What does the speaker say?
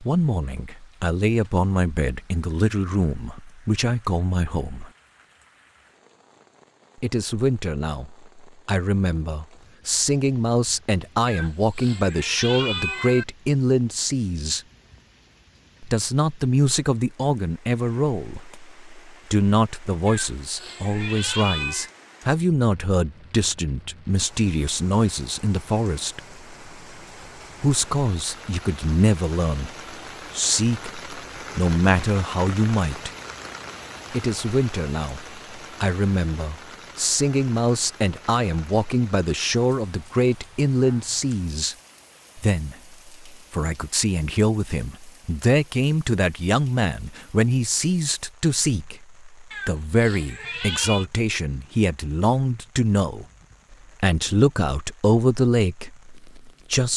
One morning, I lay upon my bed in the little room which I call my home. It is winter now. I remember Singing Mouse and I am walking by the shore of the great inland seas. Does not the music of the organ ever roll? Do not the voices always rise? Have you not heard distant, mysterious noises in the forest, whose cause you could never learn, seek, no matter how you might? It is winter now. I remember Singing Mouse and I am walking by the shore of the great inland seas. Then, for I could see and hear with him, there came to that young man, when he ceased to seek, the very exaltation he had longed to know, and look out over the lake, just